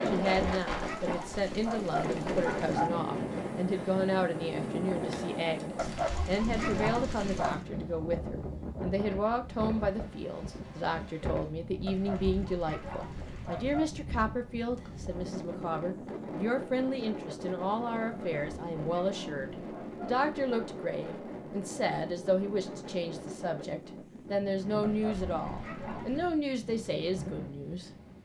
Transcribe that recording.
She had not, but had sent into London to put her cousin off, and had gone out in the afternoon to see Agnes, and had prevailed upon the doctor to go with her. And they had walked home by the fields, the doctor told me, the evening being delightful. "My dear Mr. Copperfield," said Mrs. Micawber, "of your friendly interest in all our affairs I am well assured." The doctor looked grave, and said, as though he wished to change the subject, "Then there's no news at all. And no news, they say, is good news."